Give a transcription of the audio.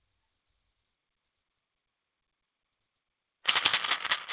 (no speech)